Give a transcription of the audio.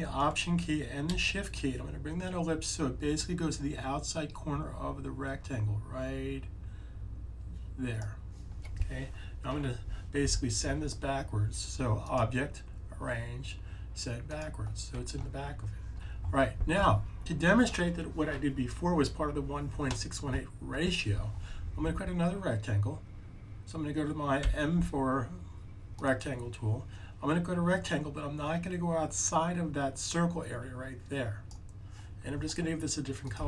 the Option key and the Shift key. I'm going to bring that ellipse so it basically goes to the outside corner of the rectangle, right there. Okay. Now I'm going to basically send this backwards. So Object, Arrange, Send backwards. So it's in the back of it. Right. Now, to demonstrate that what I did before was part of the 1.618 ratio, I'm going to create another rectangle. So I'm going to go to my M4 rectangle tool. I'm going to go to rectangle, but I'm not going to go outside of that circle area right there. And I'm just going to give this a different color.